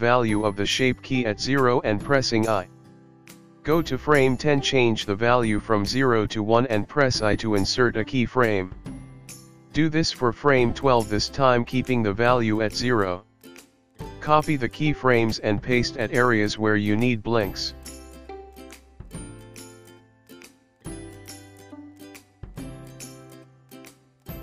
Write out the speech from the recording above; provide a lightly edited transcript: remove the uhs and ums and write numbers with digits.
value of the shape key at 0 and pressing I. Go to frame 10, change the value from 0 to 1 and press I to insert a keyframe. Do this for frame 12, this time keeping the value at 0. Copy the keyframes and paste at areas where you need blinks.